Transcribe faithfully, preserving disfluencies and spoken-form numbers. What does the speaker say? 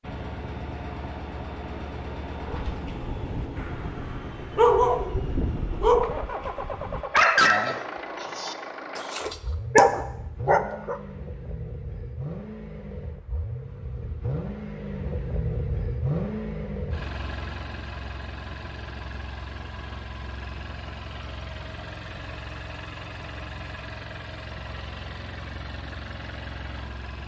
(no speech)